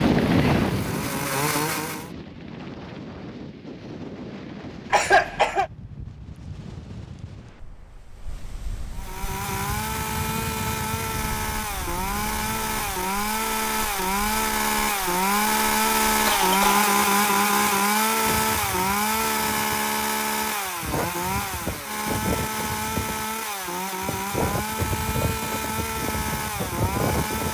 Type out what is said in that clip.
(no speech)